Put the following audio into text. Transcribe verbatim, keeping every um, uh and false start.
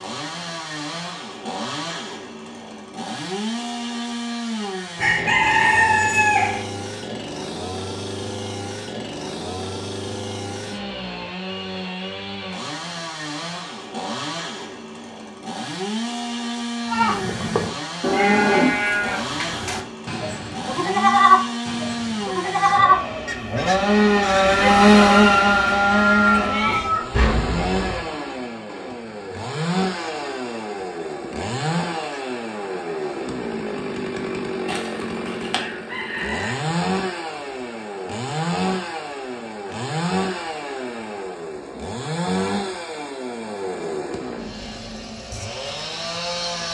(no speech)